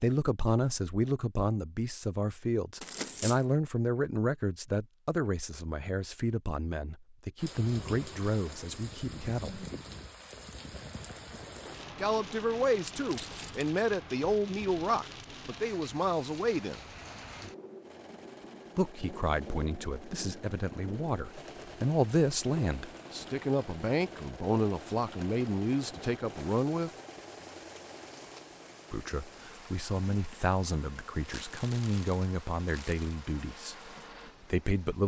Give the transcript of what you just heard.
They look upon us as we look upon the beasts of our fields, and I learn from their written records that other races of my hares feed upon men. They keep them in great droves as we keep cattle. Galloped different ways, too, and met at the old Needle Rock, but they was miles away then. Look, he cried, pointing to it. This is evidently water, and all this land. Sticking up a bank or boning a flock of maiden ewes to take up a run with? Putra, we saw many thousand of the creatures coming and going upon their daily duties. They paid but little